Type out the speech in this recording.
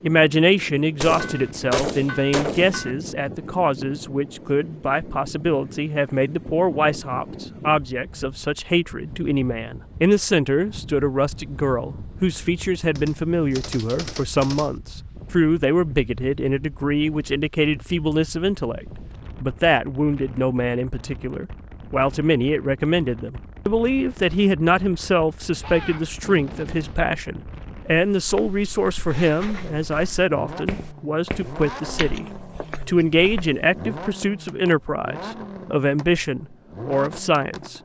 Imagination exhausted itself in vain guesses at the causes which could by possibility have made the poor Weishaupts objects of such hatred to any man. In the centre stood a rustic girl, whose features had been familiar to her for some months. True, they were bigoted in a degree which indicated feebleness of intellect, but that wounded no man in particular, while to many it recommended them. I believe that he had not himself suspected the strength of his passion, and the sole resource for him, as I said often, was to quit the city, to engage in active pursuits of enterprise, of ambition, or of science.